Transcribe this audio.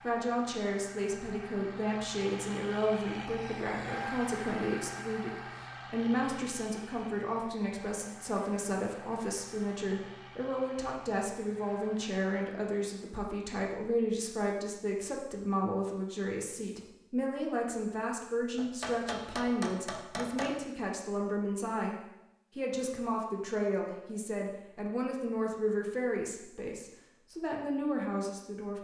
Fragile chairs, lace petticoat, lampshades, and irrelevant bric-a-brac are consequently excluded, and the master's sense of comfort often expresses itself in a set of office furniture, a roller-top desk, a revolving chair, and others of the puffy type already described as the accepted model of a luxurious seat. Millie, like some vast virgin stretch of pine woods, was made to catch the lumberman's eye. He had just come off the trail, he said, at one of the North River Ferries base, so that in the newer houses the dwarf